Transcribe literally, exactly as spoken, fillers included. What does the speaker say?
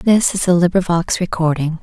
This is a LibriVox recording.